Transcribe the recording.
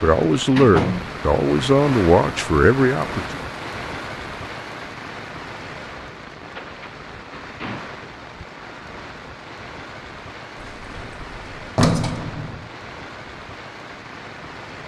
but always alert, always on the watch for every opportunity.